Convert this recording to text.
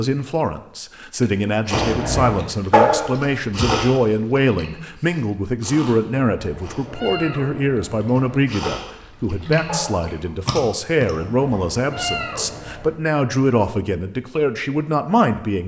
in Florence, sitting in agitated silence under the exclamations of joy and wailing, mingled with exuberant narrative which were poured into her ears by Monna Brigida, who had backslided into false hair in Romola's absence, but now drew it off again and declared she would not mind being